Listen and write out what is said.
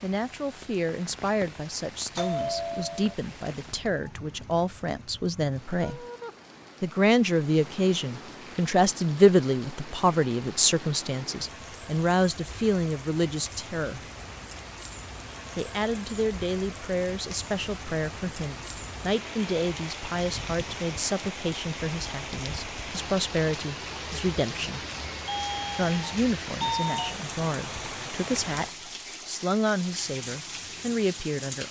The natural fear inspired by such stillness was deepened by the terror to which all France was then a prey. The grandeur of the occasion contrasted vividly with the poverty of its circumstances and roused a feeling of religious terror. They added to their daily prayers a special prayer for him. Night and day these pious hearts made supplication for his happiness, his prosperity, his redemption. Put on his uniform as a National Guard, took his hat, slung on his saber, and reappeared under